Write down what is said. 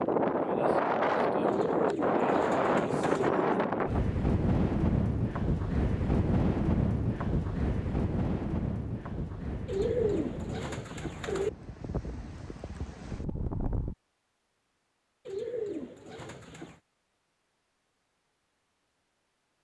(no speech)